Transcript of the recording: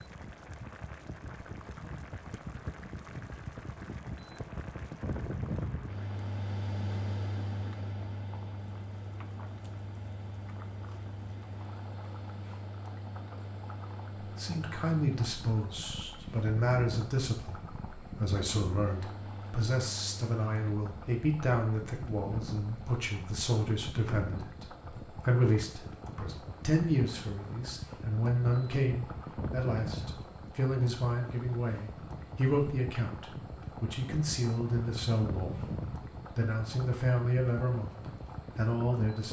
Seemed kindly disposed, but in matters of discipline, as I soon learned, possessed of an iron will. He beat down the thick walls and butchered the soldiers who defended it, and released the prisoner. 10 years for release, and when none came, at last, feeling his mind giving way, he wrote the account, which he concealed in the cell wall, denouncing the family of Evrémonde and all their descendants.